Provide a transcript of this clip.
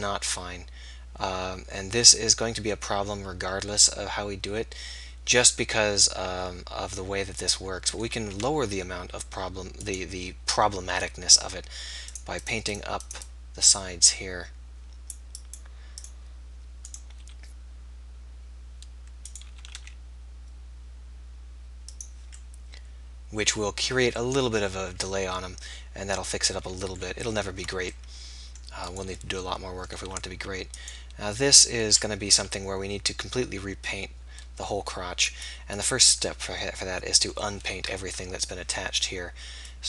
not fine. And this is going to be a problem regardless of how we do it, just because of the way that this works. But we can lower the amount of the problematicness of it by painting up the sides here. Which will create a little bit of a delay on them, and that'll fix it up a little bit. It'll never be great. We'll need to do a lot more work if we want it to be great. Now this is going to be something where we need to completely repaint the whole crotch, and the first step for that is to unpaint everything that's been attached here.